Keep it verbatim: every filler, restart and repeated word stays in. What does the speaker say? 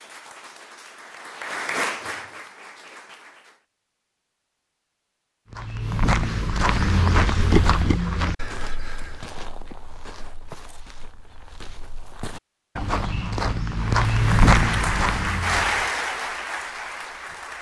(no speech)